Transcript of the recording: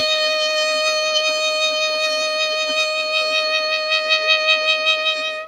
(no speech)